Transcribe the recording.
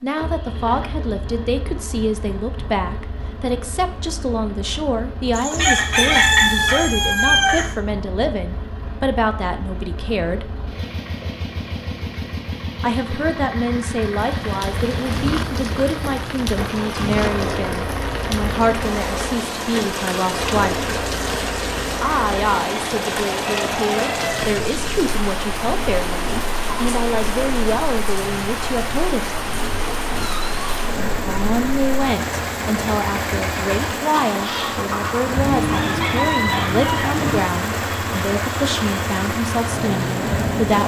Now that the fog had lifted, they could see as they looked back that except just along the shore, the island was bare and deserted and not fit for men to live in. But about that, nobody cared. I have heard that men say likewise that it will be for the good of my kingdom for me to marry again, and my heart will never cease to be with my lost wife. Aye, aye, said the brave little tailor, there is truth in what you tell, fair lady, and I like very well the way in which you have told it. On they went, until after a great while, whoever it was that was carrying him lit on the ground, and there the fisherman found himself standing, for that